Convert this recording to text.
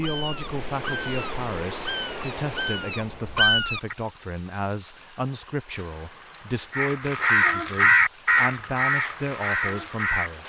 The theological faculty of Paris protested against the scientific doctrine as unscriptural, destroyed their treatises, and banished their authors from Paris.